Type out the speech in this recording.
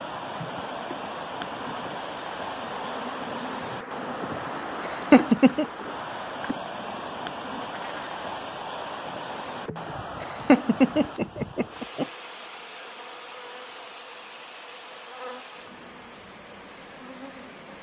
(no speech)